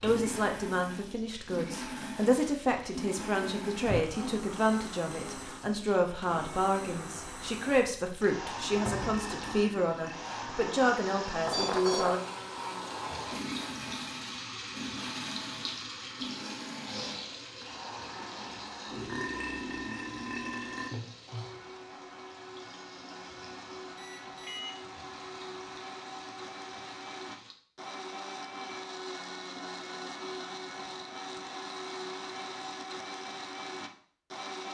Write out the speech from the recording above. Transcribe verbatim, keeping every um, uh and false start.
Moses liked demand for finished goods, and as it affected his branch of the trade, he took advantage of it and drove hard bargains. She craves for fruit, she has a constant fever on her, but jargon L pears will do as well.